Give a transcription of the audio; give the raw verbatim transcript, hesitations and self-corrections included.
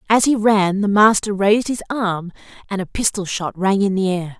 As he ran, the master raised his arm and a pistol shot rang in the air.